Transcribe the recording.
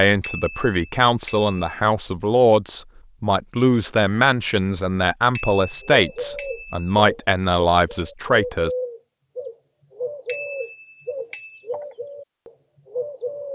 into the Privy Council and the House of Lords might lose their mansions and their ample estates, and might end their lives as traitors.